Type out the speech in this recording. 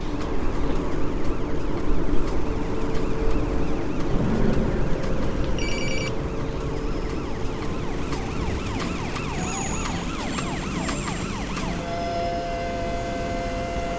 (no speech)